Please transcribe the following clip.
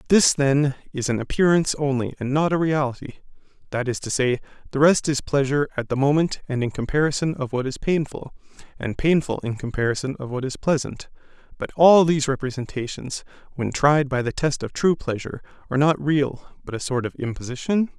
This, then, is an appearance only, and not a reality. That is to say, the rest is pleasure at the moment and in comparison of what is painful, and painful in comparison of what is pleasant. But all these representations, when tried by the test of true pleasure, are not real, but a sort of imposition,